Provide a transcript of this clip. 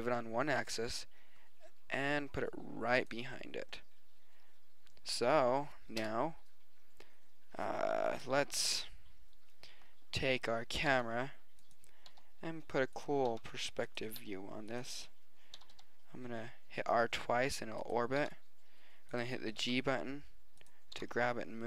it on one axis and put it right behind it. So now let's take our camera and put a cool perspective view on this. I'm gonna hit R twice and it'll orbit. I'm gonna hit the G button to grab it and move.